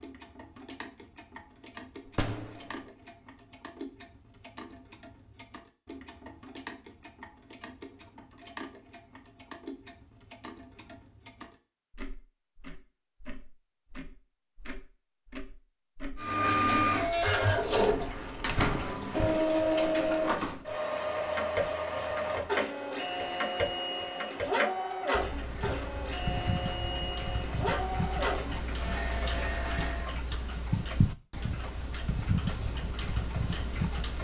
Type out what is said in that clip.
(no speech)